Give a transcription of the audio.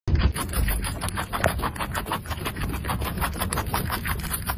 (no speech)